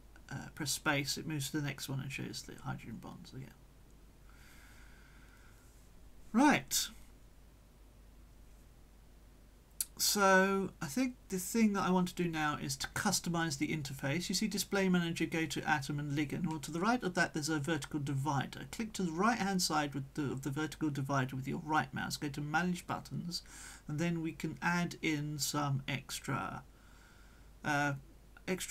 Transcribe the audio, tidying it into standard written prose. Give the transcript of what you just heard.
press space, it moves to the next one and shows the hydrogen bonds again. Right. So I think the thing that I want to do now is to customize the interface. You see Display Manager, go to Atom and Ligand. Well, to the right of that there's a vertical divider. Click to the right hand side of the vertical divider with your right mouse, go to Manage Buttons, and then we can add in some extra